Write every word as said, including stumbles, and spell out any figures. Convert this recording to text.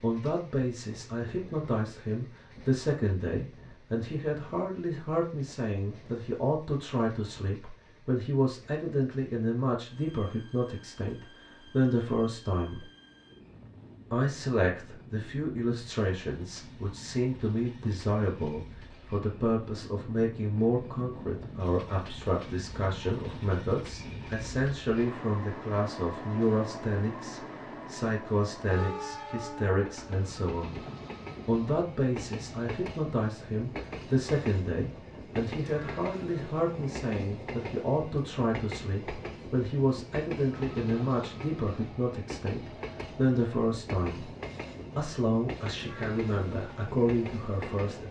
On that basis, I hypnotized him the second day, and he had hardly heard me saying that he ought to try to sleep, when he was evidently in a much deeper hypnotic state than the first time. I select the few illustrations which seem to me desirable for the purpose of making more concrete our abstract discussion of methods, essentially from the class of neurasthenics, psychosthenics, hysterics, and so on. On that basis, I hypnotized him the second day, and he had hardly heard me saying that he ought to try to sleep, when he was evidently in a much deeper hypnotic state than the first time. As long as she can remember, according to her first